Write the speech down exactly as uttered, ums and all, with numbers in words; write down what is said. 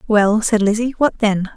"Well," said Lizzie, "what then?"